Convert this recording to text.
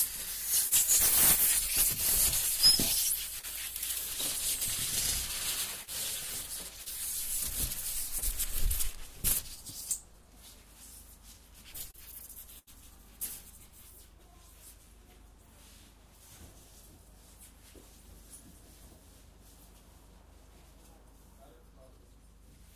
(no speech)